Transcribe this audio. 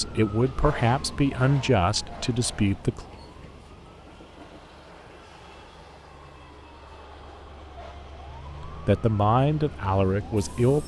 it would perhaps be unjust to dispute the claim. That the mind of Alaric was ill